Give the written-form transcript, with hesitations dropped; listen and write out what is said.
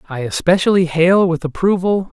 I especially hail with approval